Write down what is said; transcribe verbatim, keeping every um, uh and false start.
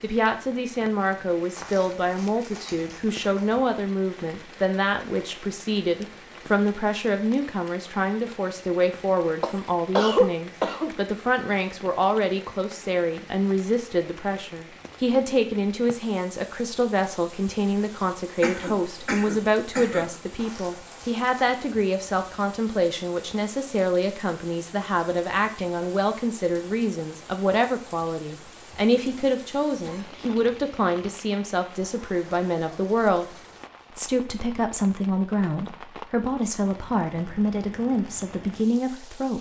The Piazza di San Marco was filled by a multitude who showed no other movement than that which proceeded from the pressure of newcomers trying to force their way forward from all the openings. But the front ranks were already close serried and resisted the pressure. He had taken into his hands a crystal vessel containing the consecrated host, and was about to address the people. He had that degree of self-contemplation which necessarily accompanies the habit of acting on well-considered reasons, of whatever quality, and if he could have chosen, he would have declined to see himself disapproved by men of the world. Stooped to pick up something on the ground. Her bodice fell apart and permitted a glimpse of the beginning of her throat.